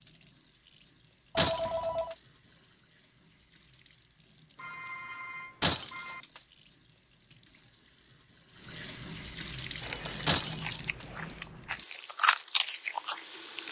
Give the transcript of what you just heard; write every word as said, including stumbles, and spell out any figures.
(no speech)